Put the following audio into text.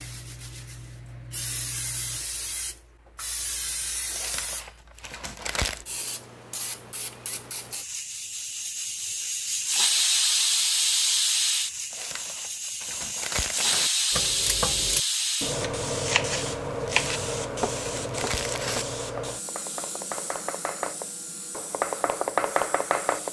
(no speech)